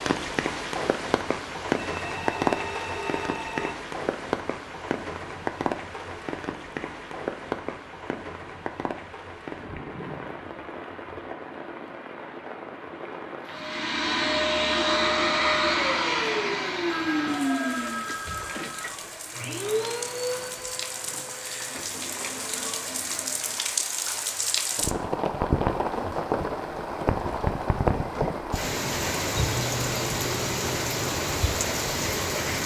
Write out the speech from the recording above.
(no speech)